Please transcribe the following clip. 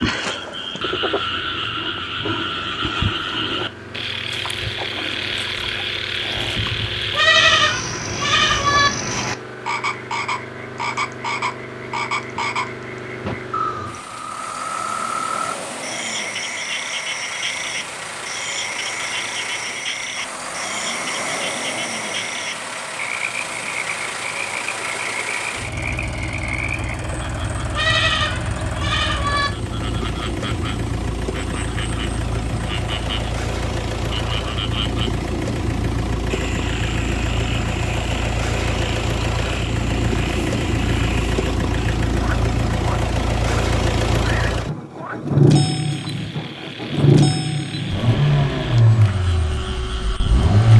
(no speech)